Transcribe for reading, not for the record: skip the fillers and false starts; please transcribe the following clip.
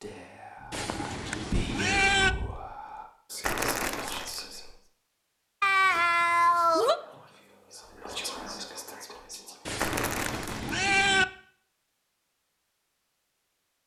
(no speech)